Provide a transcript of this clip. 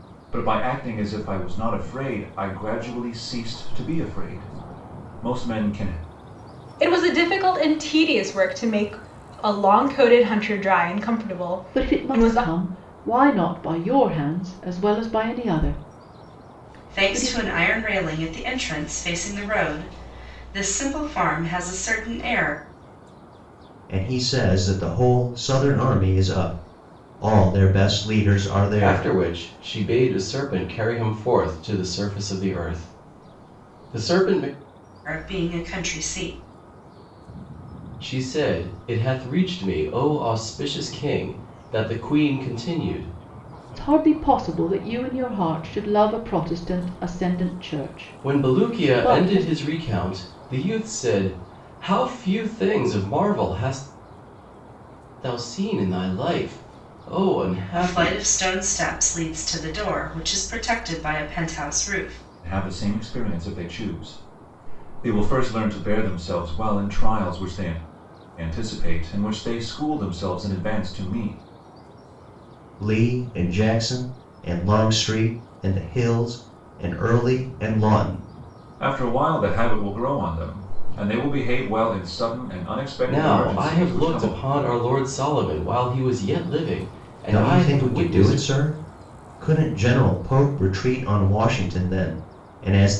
But by acting as if I was not afraid, I gradually ceased to be afraid. Most men can. It was a difficult and tedious work to make a long-coated hunter dry and comfortable. But if it must come, why not by your hands as well as by any other? Thanks to an iron railing at the entrance facing the road, this simple farm has a certain air. And he says that the whole Southern army is up. All their best leaders are there. After which she bade a serpent carry him forth to the surface of the earth. The serpent being a country seat. She said, "It hath reached me, O auspicious king, that the queen continued." It's hardly possible that you in your heart should love a Protestant ascendant church. When Bulukiya ended his recount, the youth said, "How few things of marvel hast thou seen in thy life, O unhappy." A flight of stone steps leads to the door, which is protected by a penthouse roof. Have the same experience if they choose. They will first learn to bear themselves well in trials which they anticipate, and which they school themselves in advance to meet. Lee and Jackson and Longstreet and the Hills and Early and Lawton. After a while the habit will grow on them, and they will behave well in sudden and unexpected emergencies. Now I have looked upon our Lord Solomon while he was yet living, and I think we could do it, sir? Couldn't General Pope retreat on Washington then, and as